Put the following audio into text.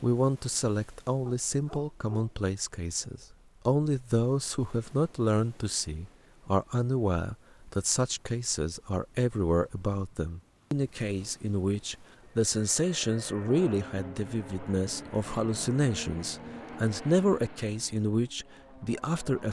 We want to select only simple, commonplace cases. Only those who have not learned to see are unaware that such cases are everywhere about them. In a case in which the sensations really had the vividness of hallucinations, and never a case in which the after